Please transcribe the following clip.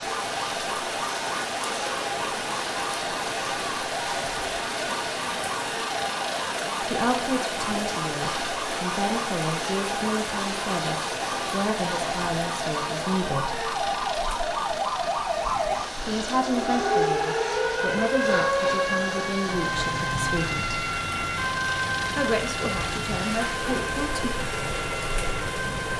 The outfits returned to you, and Ben Cole gave military service wherever his violent sword was needed. He had had eventful years, but never yet had he come within reach of the pursuivant. Her Grace will have to turn her coat party.